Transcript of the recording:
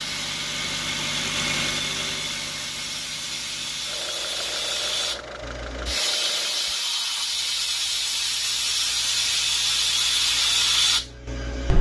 (no speech)